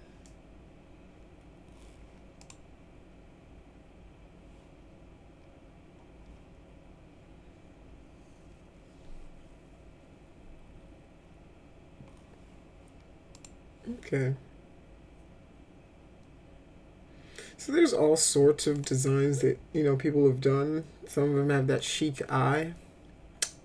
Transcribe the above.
Okay. So there's all sorts of designs that, you know, people have done. Some of them have that chic eye.